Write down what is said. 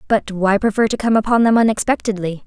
But why prefer to come upon them unexpectedly?